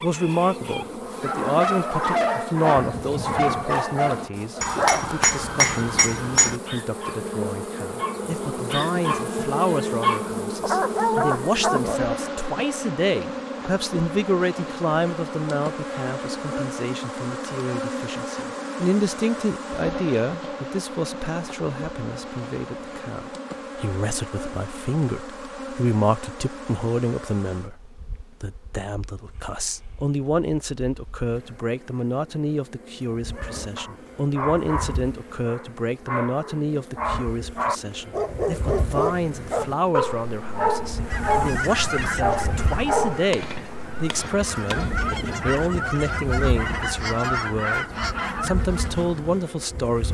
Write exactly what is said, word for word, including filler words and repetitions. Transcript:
It was remarkable that the argument partook of none of those fierce personalities with which discussions were usually conducted at Roaring Camp. They've got vines and flowers around their houses, and they wash themselves twice a day. Perhaps the invigorating climate of the mountain camp was compensation for material deficiency. An indistinct idea that this was pastoral happiness pervaded the camp. He wrestled with my finger, he remarked to Tipton, holding up the member. The damned little cuss. Only one incident occurred to break the monotony of the curious procession. Only one incident occurred to break the monotony of the curious procession. They've got vines and flowers around their houses, and they wash themselves twice a day. The expressmen, their only connecting link with the surrounding world, sometimes told wonderful stories